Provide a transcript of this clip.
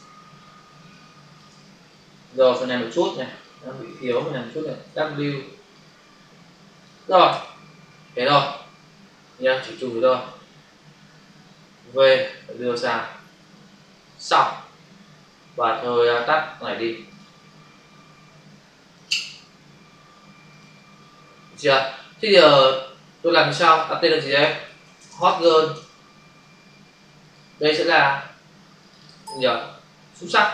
Rồi phần này một chút này, đang bị thiếu phần này một chút này, W. Rồi, thế rồi nha, chỉ chung thế thôi. Về đưa sang xong và thôi tắt này đi. Được chưa? Thế thì tôi làm sao? Đặt tên là gì đây? Hot girl. Đây sẽ là gì nhỉ? Xuất sắc.